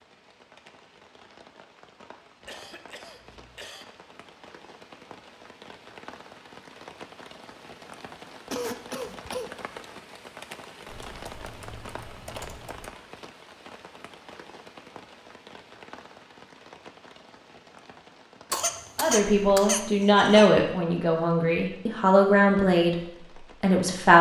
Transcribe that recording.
Other people do not know it when you go hungry. Hollow ground blade, and it was foul.